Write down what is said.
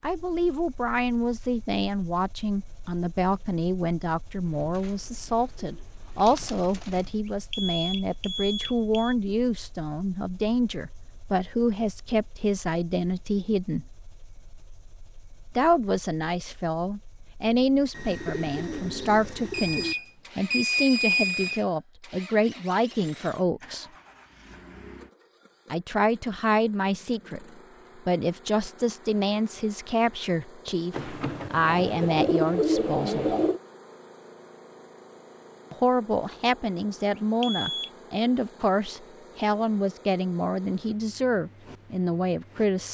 I believe O'Brien was the man watching on the balcony when Dr. Moore was assaulted. Also, that he was the man at the bridge who warned you, Stone, of danger, but who has kept his identity hidden. Dowd was a nice fellow, and a newspaper man from start to finish, and he seemed to have developed a great liking for Oakes. I tried to hide my secret, but if justice demands his capture, Chief, I am at your disposal. Horrible happenings at Mona, and of course Helen was getting more than he deserved in the way of criticism.